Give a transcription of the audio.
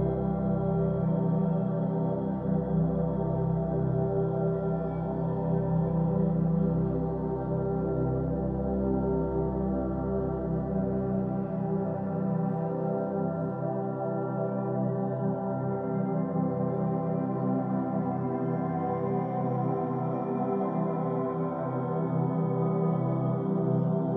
(no speech)